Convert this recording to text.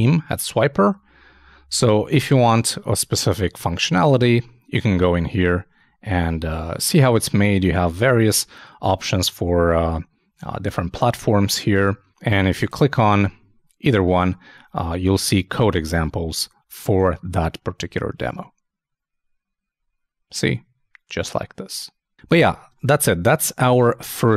at Swiper. So if you want a specific functionality, you can go in here and see how it's made. You have various options for different platforms here. And if you click on either one, you'll see code examples for that particular demo. See, just like this. But yeah, that's it. That's our first